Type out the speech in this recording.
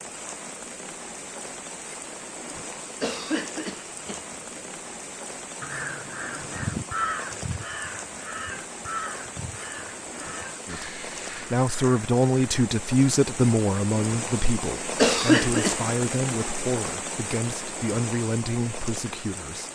Now served only to diffuse it the more among the people, and to inspire them with horror against the unrelenting persecutors.